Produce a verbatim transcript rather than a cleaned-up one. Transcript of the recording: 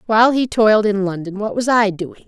While he toiled in London, what was I doing?